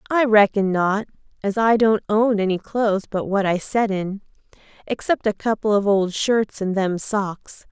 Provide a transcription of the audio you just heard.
I reckon not, as I don't own any clothes but what I set in, except a couple of old shirts and them socks.